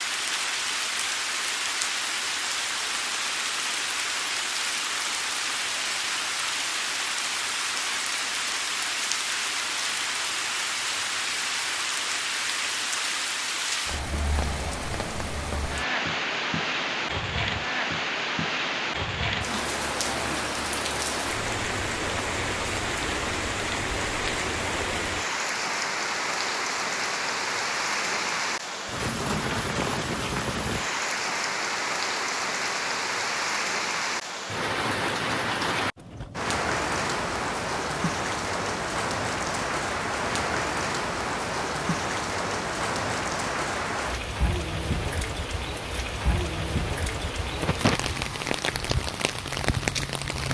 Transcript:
(no speech)